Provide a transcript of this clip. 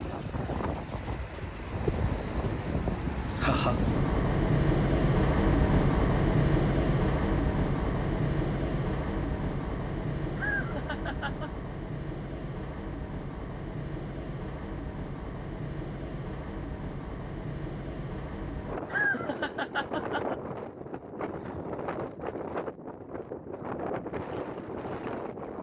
Haha.